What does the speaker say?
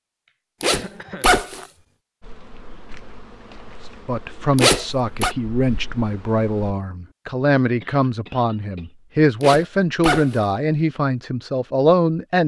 But from its socket he wrenched my bridle arm. Calamity comes upon him. His wife and children die, and he finds himself alone and